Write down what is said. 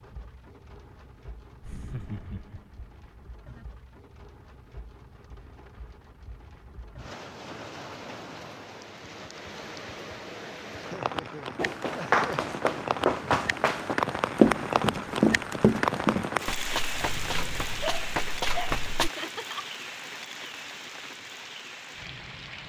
(no speech)